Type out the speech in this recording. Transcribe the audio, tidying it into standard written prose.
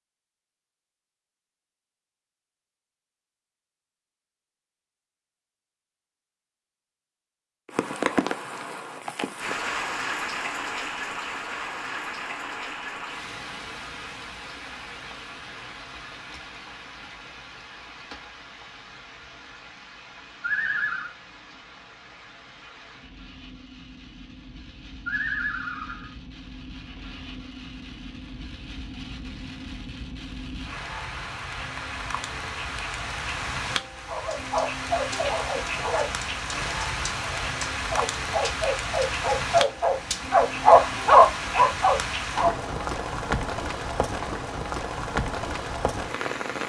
(no speech)